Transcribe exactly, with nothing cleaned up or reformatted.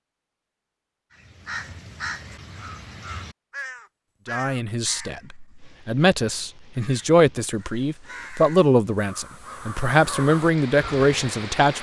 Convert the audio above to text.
die in his stead. Admetus, in his joy at this reprieve, thought little of the ransom, and perhaps remembering the declarations of attachment